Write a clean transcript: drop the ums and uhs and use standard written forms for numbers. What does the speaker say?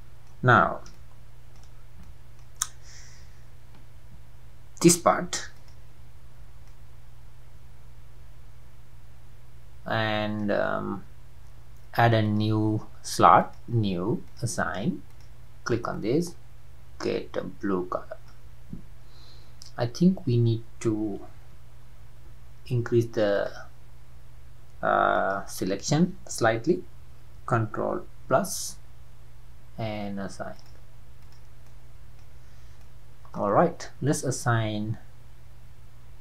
Now this part, and add a new slot, new, assign, click on this, get a blue color. I think we need to increase the selection slightly, Control plus and assign. Alright, let's assign